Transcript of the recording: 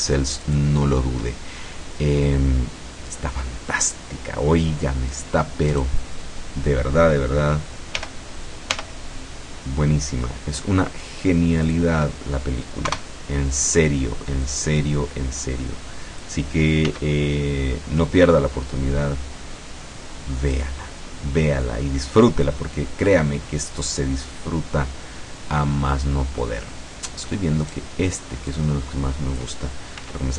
Cells, no lo dude. Está fantástica, oigan, está pero de verdad buenísima. Es una genialidad la película, en serio. Así que no pierda la oportunidad, véala y disfrútela, porque créame que esto se disfruta a más no poder. Estoy viendo que que es uno de los que más me gusta,